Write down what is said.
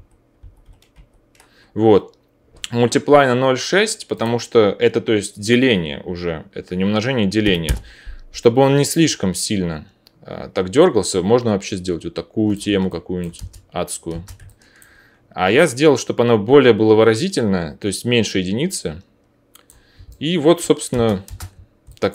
Вот. Multiply на 0,6, потому что это, то есть, деление уже. Это не умножение, деление. Чтобы он не слишком сильно так дергался, можно вообще сделать вот такую тему какую-нибудь адскую. А я сделал, чтобы оно более было выразительное, то есть меньше единицы. И вот, собственно,